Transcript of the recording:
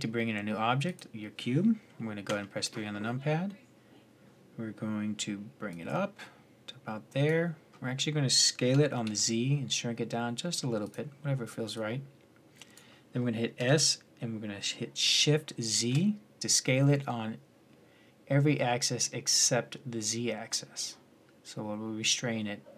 To bring in a new object, your cube, I'm going to go ahead and press 3 on the numpad. We're going to bring it up to about there. We're actually going to scale it on the Z and shrink it down just a little bit, whatever feels right. Then we're going to hit S and we're going to hit Shift Z to scale it on every axis except the Z axis. So we'll restrain it